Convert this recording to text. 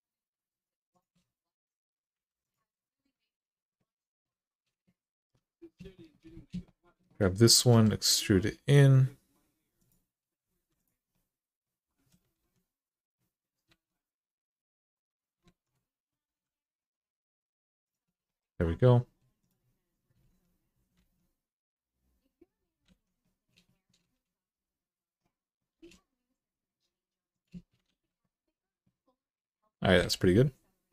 Grab this one, extrude it in. There we go. All right, that's pretty good.